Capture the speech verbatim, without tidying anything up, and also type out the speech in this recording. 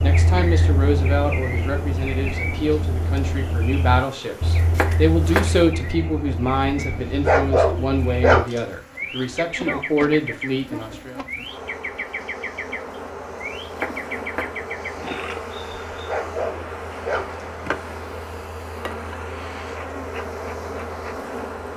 Next time Mister Roosevelt or his representatives appeal to the country for new battleships, they will do so to people whose minds have been influenced one way or the other. The reception afforded the fleet in Australia.